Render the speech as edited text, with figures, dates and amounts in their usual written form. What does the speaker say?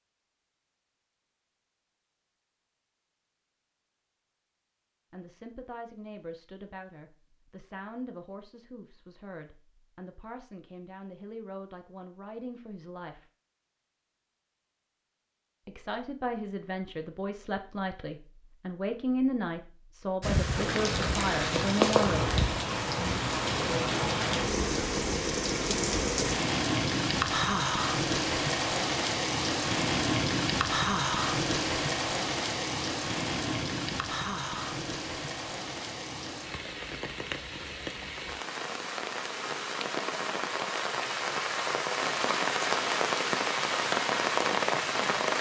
and the sympathizing neighbours stood about her. The sound of a horse's hoofs was heard, and the parson came down the hilly road like one riding for his life. Excited by his adventure, the boy slept lightly, and waking in the night, saw by the flicker of the fire the woman